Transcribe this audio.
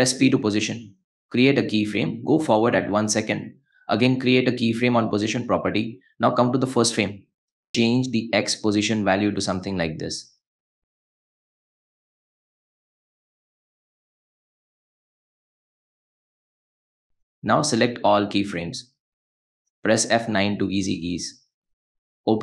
Press P to position. Create a keyframe. Go forward at 1 second. Again, create a keyframe on position property. Now come to the first frame. Change the X position value to something like this. Now select all keyframes. Press F9 to easy ease.